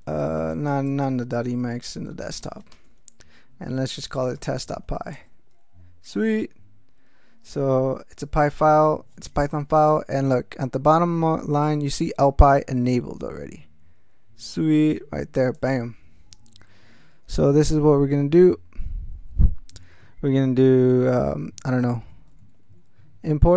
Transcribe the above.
none.emacs in the desktop, and let's just call it test.py. Sweet. So it's a Py file, it's a Python file, and look at the bottom line you see LPy enabled already. Sweet, right there, bam. So this is what we're gonna do. We're gonna do I don't know, import